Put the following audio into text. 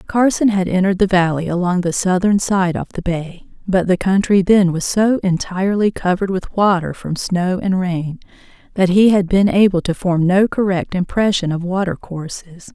Carson had entered the valley along the southern side of the bay, but the country then was so entirely covered with water from snow and rain that he had been able to form no correct impression of watercourses.